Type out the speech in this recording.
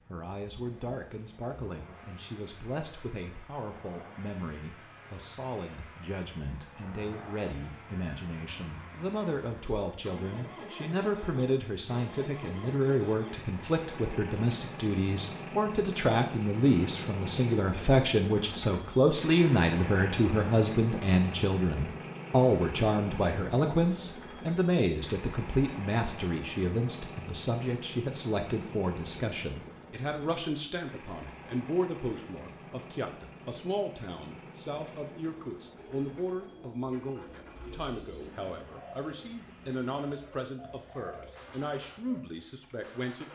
Her eyes were dark and sparkling, and she was blessed with a powerful memory, a solid judgment, and a ready imagination. The mother of 12 children, she never permitted her scientific and literary work to conflict with her domestic duties, or to detract in the least from the singular affection which so closely united her to her husband and children. All were charmed by her eloquence, and amazed at the complete mastery she evinced of the subject she had selected for discussion. It had a Russian stamp upon it, and bore the postmark of Kyakhta, a small town south of Irkutsk, on the border of Mongolia. Time ago, however, I received an anonymous present of furs, and I shrewdly suspect whence it